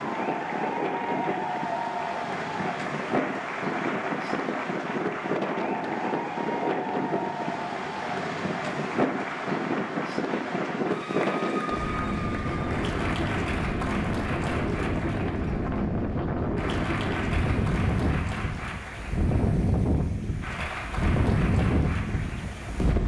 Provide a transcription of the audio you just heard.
(no speech)